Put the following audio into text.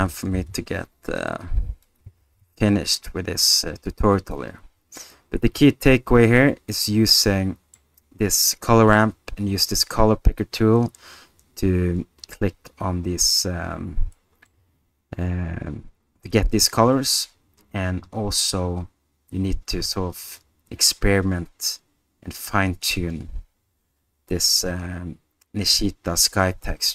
and for me to get finished with this tutorial here. But the key takeaway here is using this color ramp and use this color picker tool to click on these to get these colors, and also you need to sort of experiment and fine-tune this Nishita sky texture.